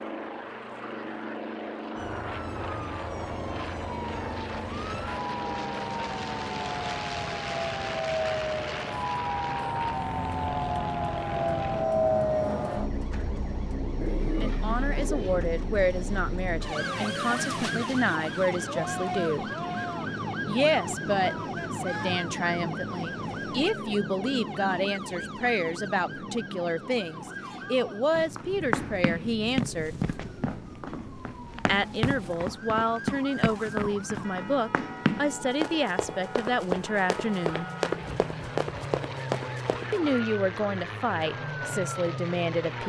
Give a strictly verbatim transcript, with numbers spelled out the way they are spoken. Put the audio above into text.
Is awarded where it is not merited, and consequently denied where it is justly due. Yes, but, said Dan triumphantly, if you believe God answers prayers about particular things, it was Peter's prayer he answered. At intervals, while turning over the leaves of my book, I studied the aspect of that winter afternoon. "You knew you were going to fight," Cicely demanded of Peter.